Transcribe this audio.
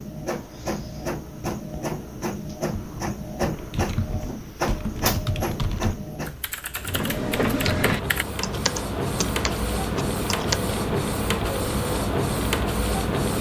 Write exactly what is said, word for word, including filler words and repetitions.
(no speech)